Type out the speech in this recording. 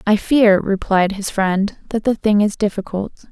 "I fear," replied his friend, "that the thing is difficult.